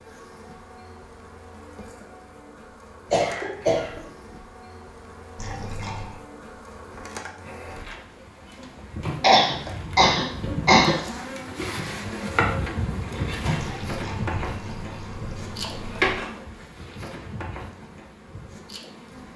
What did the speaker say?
(no speech)